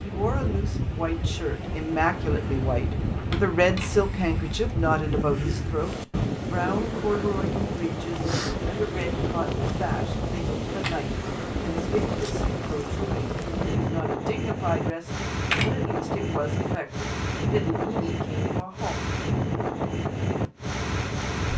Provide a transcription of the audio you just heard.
He wore a loose white shirt, immaculately white, with a red silk handkerchief knotted about his throat, brown corduroy breeches, and a red cotton sash taken to the night, conspicuous and protruding. Not a dignified dress, but at least it was effective. It didn't mean he came to a halt.